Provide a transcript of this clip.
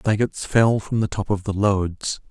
Faggots fell from the top of the loads.